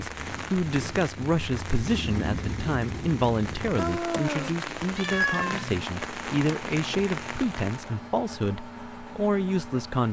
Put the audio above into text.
who discussed Russia's position at the time, involuntarily introduced into their conversation either a shade of pretense and falsehood or useless